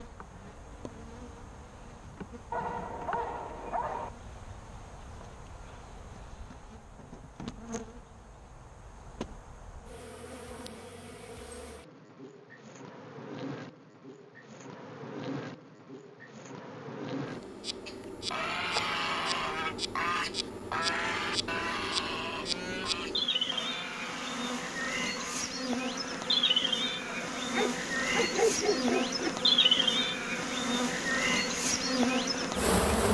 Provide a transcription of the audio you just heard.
(no speech)